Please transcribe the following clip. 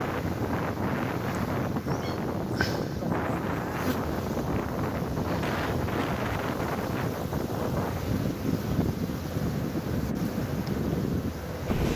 (no speech)